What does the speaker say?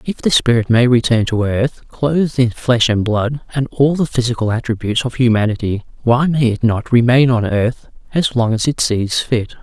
If the spirit may return to earth, clothed in flesh and blood and all the physical attributes of humanity, why may it not remain on earth as long as it sees fit?